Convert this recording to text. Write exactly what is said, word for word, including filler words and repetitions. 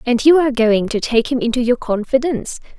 And you are going to take him into your confidence